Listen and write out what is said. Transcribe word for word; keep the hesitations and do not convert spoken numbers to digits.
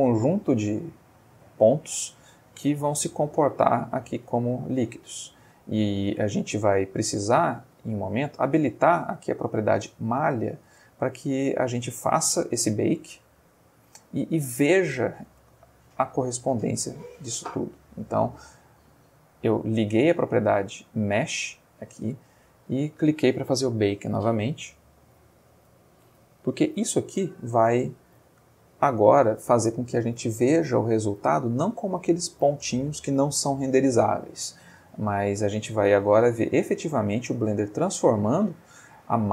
conjunto de pontos que vão se comportar aqui como líquidos. E a gente vai precisar, em um momento, habilitar aqui a propriedade malha para que a gente faça esse bake e, e veja a correspondência disso tudo. Então, eu liguei a propriedade mesh aqui e cliquei para fazer o bake novamente, porque isso aqui vai agora fazer com que a gente veja o resultado não como aqueles pontinhos que não são renderizáveis, mas a gente vai agora ver efetivamente o Blender transformando a